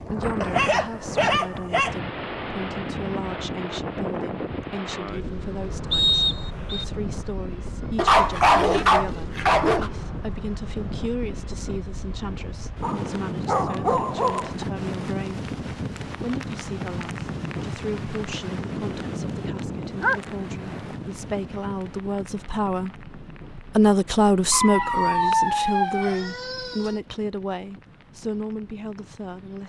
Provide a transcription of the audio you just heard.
And yonder is the house, replied Ormiston, pointing to a large ancient building, ancient even for those times, with 3 stories, each projecting over the other. Faith, I begin to feel curious to see this enchantress, who has managed so effectually to turn your brain. When did you see her last? She threw a portion of the contents of the casket into the cauldron, and spake aloud the words of power. Another cloud of smoke arose and filled the room, and when it cleared away, Sir Norman beheld a third and